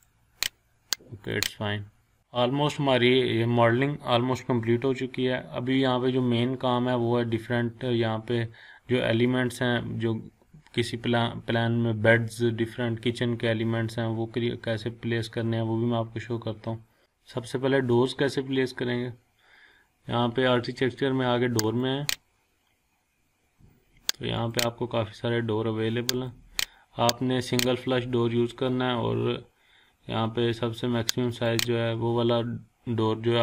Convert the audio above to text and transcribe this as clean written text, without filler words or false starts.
Okay it's fine. Almost हमारी ये modelling almost complete हो चुकी है। अभी यहाँ पे जो मेन काम है वो है डिफरेंट यहाँ पे जो एलिमेंट्स हैं, जो किसी प्लान में बेड्स, डिफरेंट किचन के एलिमेंट्स हैं वो कैसे प्लेस करने हैं वो भी मैं आपको शो करता हूँ। सबसे पहले डोर्स कैसे प्लेस करेंगे। यहाँ पे आर्किटेक्चर में आगे डोर में है, तो यहाँ पे आपको काफ़ी सारे डोर अवेलेबल हैं। आपने सिंगल फ्लश डोर यूज़ करना है और यहाँ पे सबसे मैक्सिमम साइज जो है वो वाला डोर जो है